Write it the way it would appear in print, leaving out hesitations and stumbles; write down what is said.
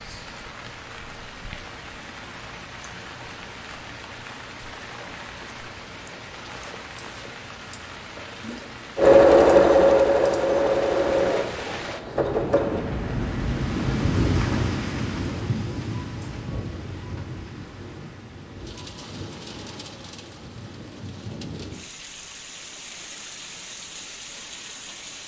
(no speech)